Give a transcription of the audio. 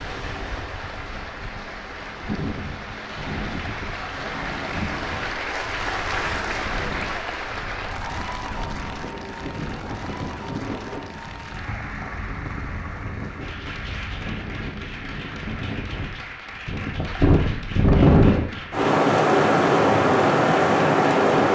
(no speech)